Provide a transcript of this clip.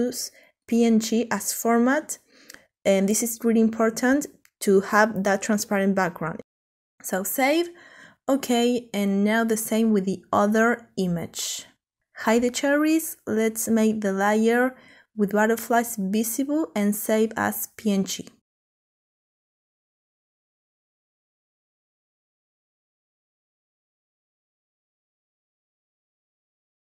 use PNG as format, and this is really important to have that transparent background. So save, okay, and now the same with the other image. Hide the cherries, let's make the layer with butterflies visible and save as PNG.